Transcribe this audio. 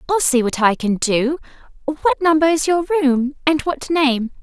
I'll see what I can do. What number is your room, and what name?